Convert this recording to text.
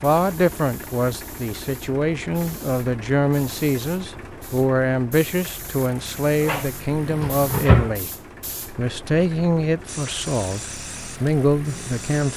Far different was the situation of the German Caesars, who were ambitious to enslave the kingdom of Italy. Mistaking it for salt, mingled the camphor